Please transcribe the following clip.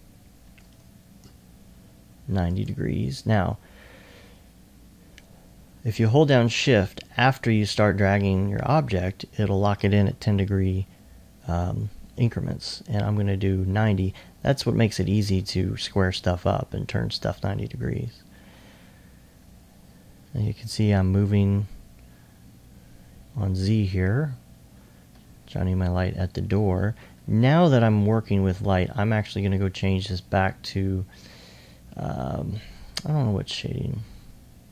90 degrees. Now, if you hold down Shift after you start dragging your object, it'll lock it in at 10-degree increments, and I'm going to do 90. That's what makes it easy to square stuff up and turn stuff 90 degrees. And you can see I'm moving on Z here, shining my light at the door. Now that I'm working with light, I'm actually going to go change this back to, I don't know what shading.